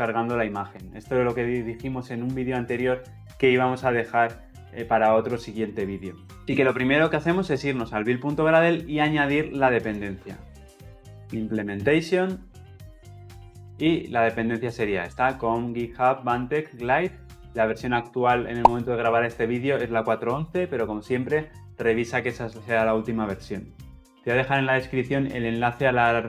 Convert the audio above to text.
cargando la imagen. Esto es lo que dijimos en un vídeo anterior que íbamos a dejar para otro siguiente vídeo. Así que lo primero que hacemos es irnos al build.gradle y añadir la dependencia. Implementation. Y la dependencia sería esta, con GitHub Vantec Glide. La versión actual en el momento de grabar este vídeo es la 4.11, pero como siempre, revisa que esa sea la última versión. Te voy a dejar en la descripción el enlace a la